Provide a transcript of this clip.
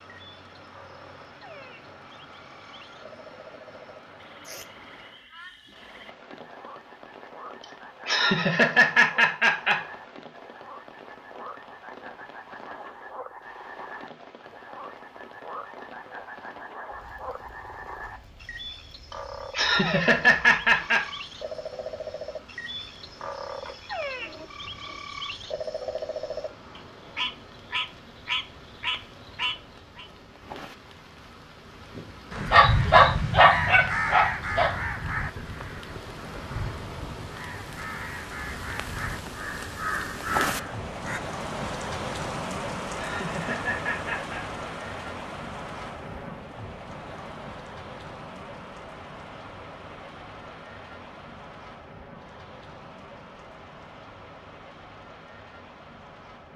(no speech)